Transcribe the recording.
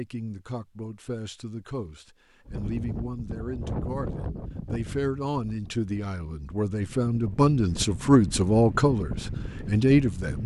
taking the cockboat fast to the coast, and leaving one therein to guard it, they fared on into the island, where they found abundance of fruits of all colors, and ate of them,